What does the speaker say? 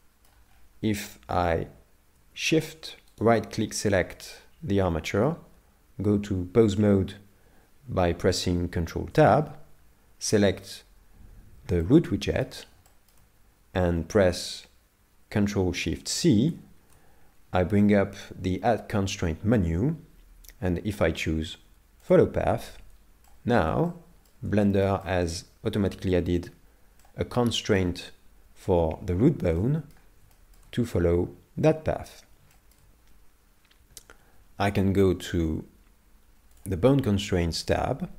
if I shift right-click select the armature, go to pose mode by pressing Ctrl-Tab, select the root widget, and press Ctrl-Shift-C, I bring up the Add Constraint menu, and if I choose Follow Path, now Blender has automatically added a constraint for the root bone to follow that path. I can go to the Bone Constraints tab